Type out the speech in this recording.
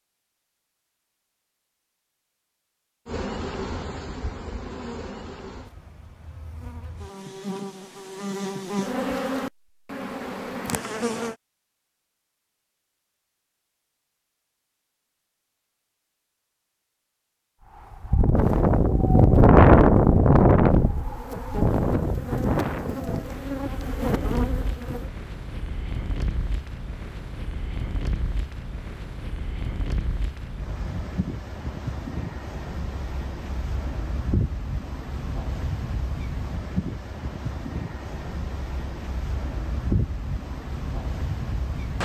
(no speech)